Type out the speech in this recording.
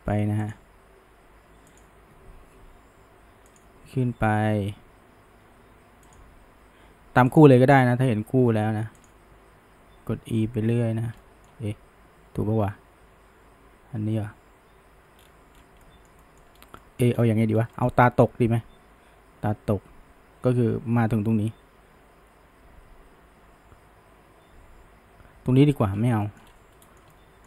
ไปนะฮะขึ้นไปตามคู่เลยก็ได้นะถ้าเห็นคู่แล้วนะกด E ไปเรื่อยนะถูกปะวะอันนี้เหรอเอาอย่างไงดีวะเอาตาตกดีไหมตาตกก็คือมาถึงตรงนี้ดีกว่าไม่เอา